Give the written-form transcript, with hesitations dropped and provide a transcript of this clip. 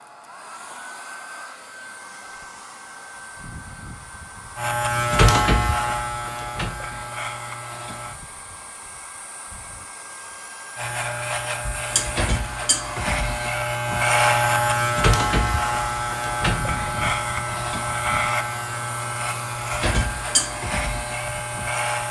(no speech)